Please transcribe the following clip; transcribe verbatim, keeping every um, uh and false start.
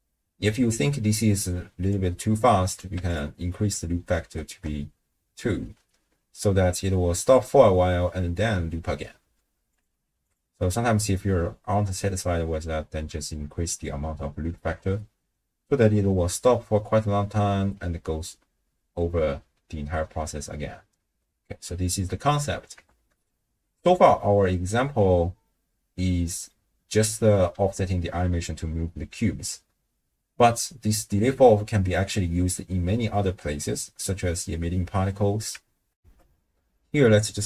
If you think this is a little bit too fast, we can increase the loop factor to be two, so that it will stop for a while and then loop again. So sometimes if you aren't satisfied with that, then just increase the amount of loop factor so that it will stop for quite a long time and it goes over the entire process again. Okay, so this is the concept. So far, our example is just uh, offsetting the animation to move the cubes. But this delay fold can be actually used in many other places, such as emitting particles. Here, let's just